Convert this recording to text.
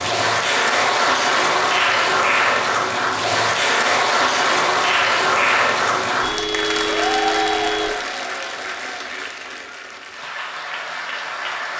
(no speech)